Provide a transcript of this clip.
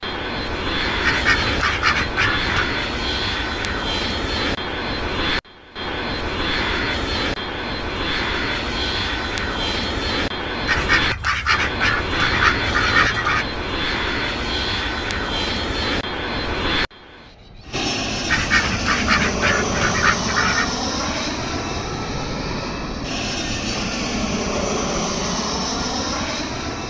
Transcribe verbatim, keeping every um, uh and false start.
(no speech)